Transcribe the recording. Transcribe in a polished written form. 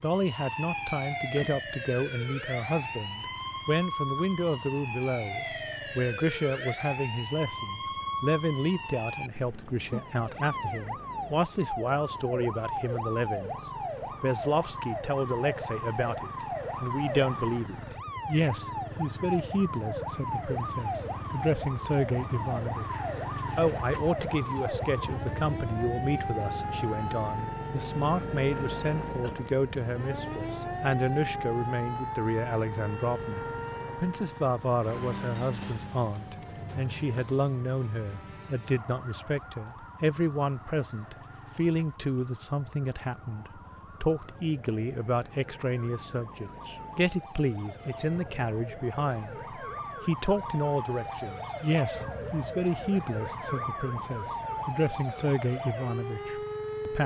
Dolly had not time to get up to go and meet her husband, when from the window of the room below, where Grisha was having his lesson, Levin leaped out and helped Grisha out after him. What's this wild story about him and the Levins? Veslovsky told Alexei about it, and we don't believe it. Yes, he's very heedless, said the princess, addressing Sergei Ivanovich. Oh, I ought to give you a sketch of the company you will meet with us, she went on. The smart maid was sent for to go to her mistress, and Anushka remained with Daria Alexandrovna. Princess Varvara was her husband's aunt, and she had long known her, but did not respect her. Everyone present, feeling too that something had happened, talked eagerly about extraneous subjects. Get it, please, it's in the carriage behind. He talked in all directions. Yes, he's very heedless, said the princess, addressing Sergei Ivanovich.